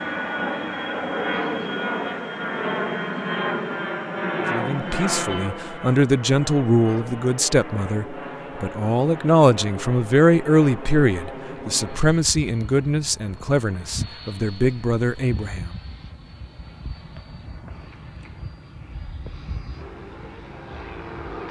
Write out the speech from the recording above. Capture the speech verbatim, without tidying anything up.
Living peacefully under the gentle rule of the good stepmother, but all acknowledging from a very early period the supremacy in goodness and cleverness of their big brother Abraham.